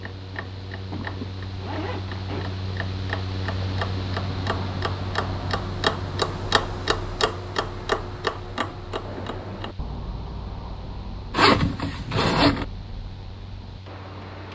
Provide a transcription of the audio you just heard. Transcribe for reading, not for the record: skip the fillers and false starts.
(no speech)